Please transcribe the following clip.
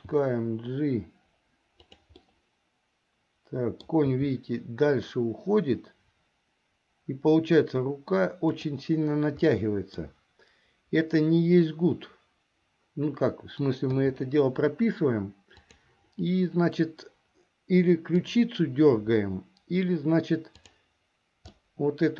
KMG. Так, конь, видите, дальше уходит. И получается, рука очень сильно натягивается. Это не есть гуд. Ну как, в смысле, мы это дело прописываем. И, значит, или ключицу дергаем, или, значит, вот эту